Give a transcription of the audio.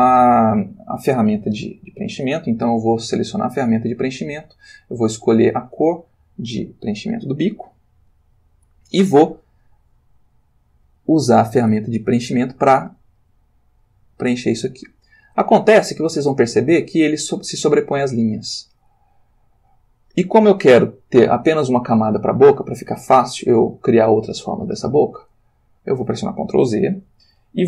a ferramenta de preenchimento. Então eu vou selecionar a ferramenta de preenchimento, eu vou escolher a cor de preenchimento do bico e vou usar a ferramenta de preenchimento para preencher isso aqui. Acontece que vocês vão perceber que ele se sobrepõe às linhas. E como eu quero ter apenas uma camada para a boca, para ficar fácil eu criar outras formas dessa boca, eu vou pressionar Ctrl Z e